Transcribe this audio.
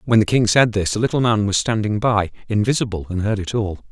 When the king said this, a little man was standing by, invisible, and heard it all.